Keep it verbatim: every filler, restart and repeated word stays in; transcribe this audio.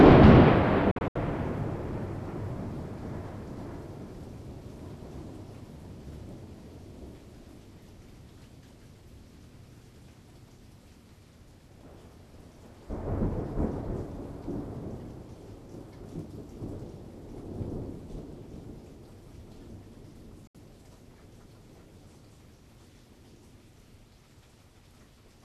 (no speech)